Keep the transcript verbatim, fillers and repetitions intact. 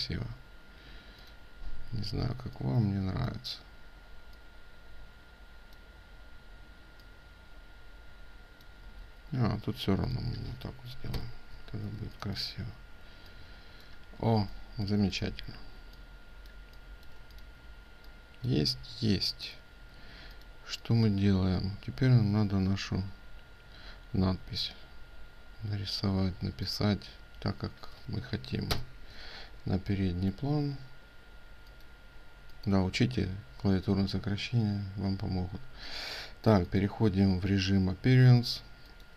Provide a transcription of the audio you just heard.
Красиво. Не знаю, как вам, мне нравится. А, тут все равно мы вот так вот сделаем. Тогда будет красиво. О, замечательно. Есть, есть. Что мы делаем? Теперь нам надо нашу надпись нарисовать, написать так, как мы хотим. На передний план. Да, учите клавиатурные сокращения, вам помогут. Так, переходим в режим Appearance.